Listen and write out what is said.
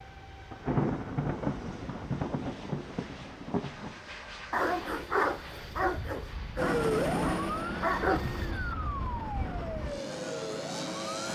(no speech)